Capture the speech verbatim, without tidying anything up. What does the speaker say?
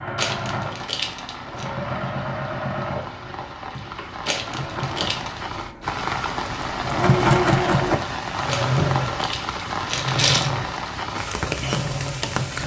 (no speech)